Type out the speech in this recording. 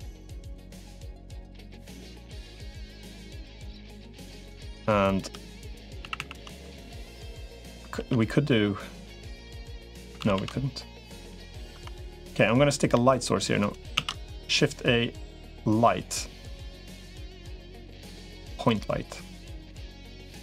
And we could do... No, we couldn't. Okay, I'm gonna stick a light source here now. Shift A, light. Point light.